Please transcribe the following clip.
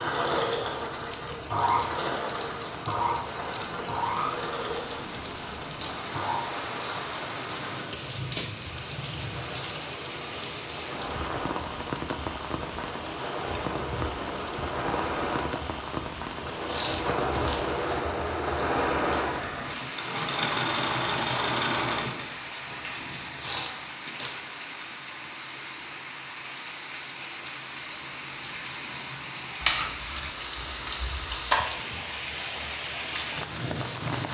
(no speech)